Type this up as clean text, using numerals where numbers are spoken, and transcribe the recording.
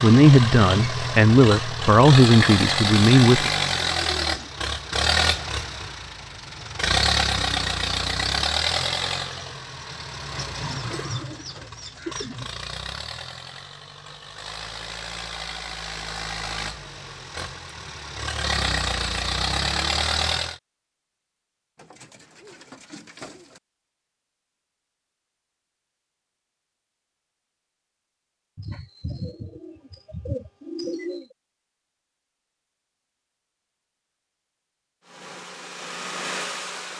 When they had done, and Lilith, for all his entreaties, would remain with him.